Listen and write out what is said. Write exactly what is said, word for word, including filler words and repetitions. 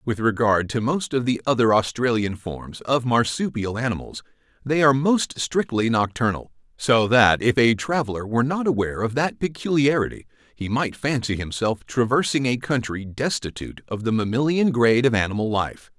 With regard to most of the other Australian forms of marsupial animals, they are most strictly nocturnal, so that if a traveler were not aware of that peculiarity, he might fancy himself traversing a country destitute of the mammalian grade of animal life.